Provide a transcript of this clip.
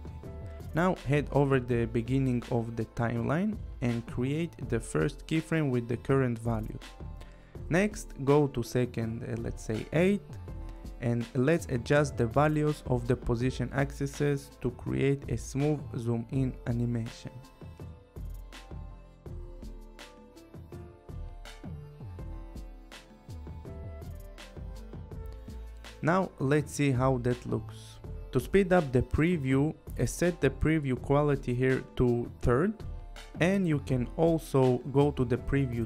Now head over the beginning of the timeline and create the first keyframe with the current value. Next, go to second, let's say 8, and let's adjust the values of the position axes to create a smooth zoom in animation. Now let's see how that looks. To speed up the preview, set the preview quality here to 3rd, and you can also go to the preview